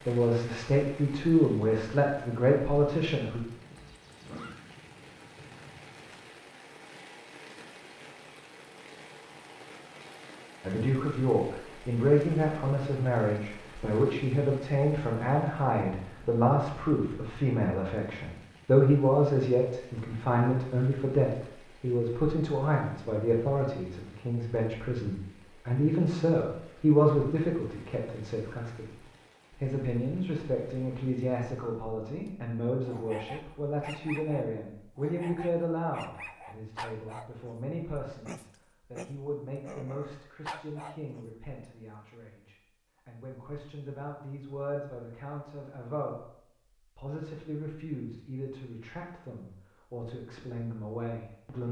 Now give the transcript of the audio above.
There was the stately tomb where slept the great politician who and the Duke of York, in breaking that promise of marriage by which he had obtained from Anne Hyde the last proof of female affection. Though he was as yet in confinement only for debt, he was put into irons by the authorities of the King's Bench prison, and even so, he was with difficulty kept in safe custody. His opinions respecting ecclesiastical polity and modes of worship were latitudinarian. William declared aloud at his table before many persons that he would make the most Christian king repent the outrage, and when questioned about these words by the Count of Avaux, positively refused either to retract them or to explain them away.